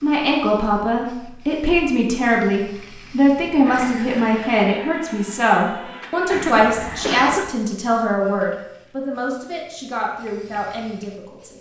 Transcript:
"My ankle, papa. It pains me terribly, but I think I must have hit my head, it hurts me so." Once or twice she asked him to tell her a word, but the most of it she got through without any difficulty.